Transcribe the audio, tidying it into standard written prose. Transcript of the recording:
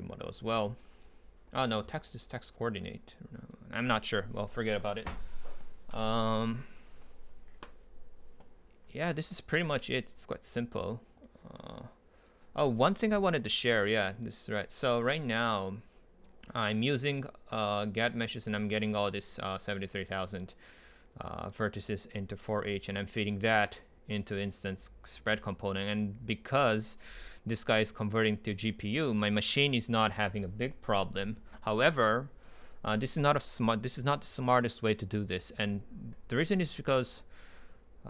model as well. Oh no, text is text coordinate. I'm not sure. Well, forget about it. Yeah, this is pretty much it. It's quite simple. Oh, one thing I wanted to share. Yeah, this is right. So right now, I'm using get meshes, and I'm getting all this 73,000 vertices into 4H, and I'm feeding that into instance spread component. And because this guy is converting to GPU, my machine is not having a big problem. However, this is not the smartest way to do this, and the reason is because